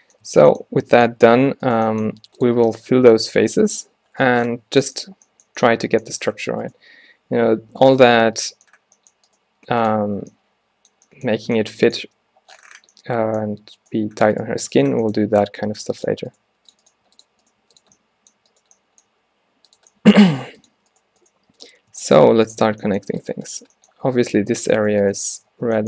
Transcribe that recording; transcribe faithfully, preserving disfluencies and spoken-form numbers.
So with that done, um, we will fill those faces and just try to get the structure right. You know, all that um, making it fit uh, and be tight on her skin, we'll do that kind of stuff later. So let's start connecting things. Obviously this area is rather